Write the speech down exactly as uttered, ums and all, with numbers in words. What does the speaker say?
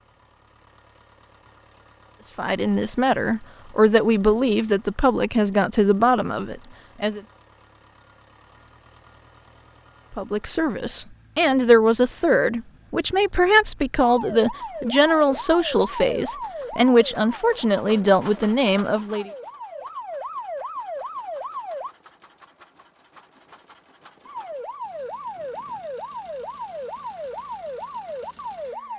satisfied in this matter, or that we believe that the public has got to the bottom of it, as a public service. And there was a third, which may perhaps be called the general social phase, and which unfortunately dealt with the name of Lady